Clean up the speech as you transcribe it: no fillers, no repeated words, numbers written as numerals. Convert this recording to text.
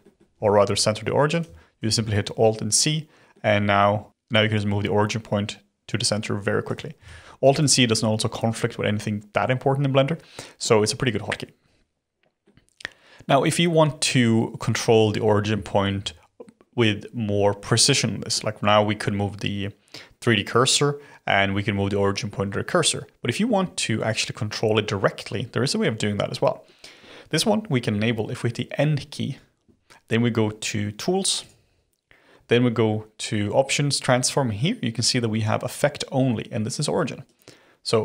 or rather center the origin, you simply hit Alt and C, and now you can just move the origin point to the center very quickly. Alt and C doesn't also conflict with anything that important in Blender, so it's a pretty good hotkey. Now, if you want to control the origin point with more precision on this, like now we could move the 3D cursor and we can move the origin point of the cursor. But if you want to actually control it directly, there is a way of doing that as well. This one we can enable if we hit the End key, then we go to Tools, then we go to Options, Transform. Here you can see that we have Effect Only, and this is Origin. So